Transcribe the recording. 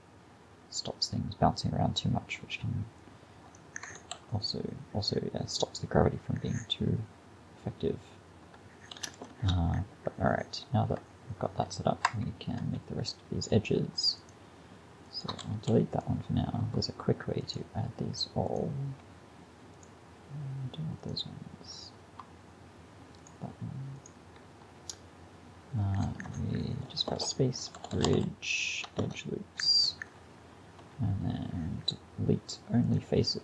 stops things bouncing around too much, which can also stops the gravity from being too effective. But alright, now that we've got that set up, we can make the rest of these edges. So I'll delete that one for now. There's a quick way to add these all. Do you want those ones? That one. We just press space, bridge, edge loops, and then delete only faces.